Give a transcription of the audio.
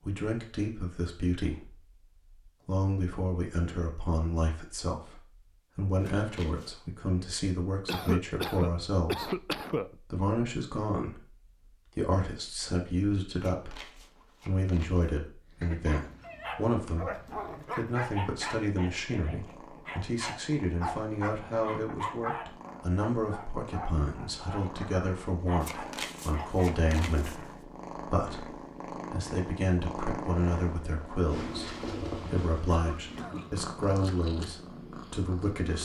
We drink deep of this beauty, long before we enter upon life itself, and when afterwards we come to see the works of nature for ourselves, the varnish is gone, the artists have used it up, and we've enjoyed it in vain. One of them did nothing but study the machinery, and he succeeded in finding out how it was worked. A number of porcupines huddled together for warmth on a cold day in winter, but as they began to prick one another with their quills, they were obliged as groundlings to the wickedest